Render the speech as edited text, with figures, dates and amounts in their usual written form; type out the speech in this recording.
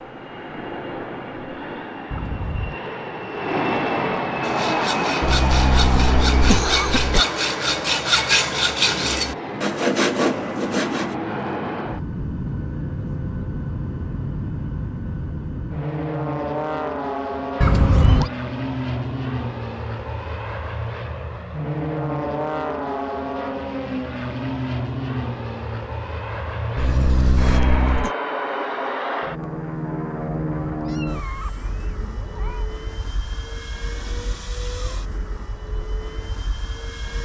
(no speech)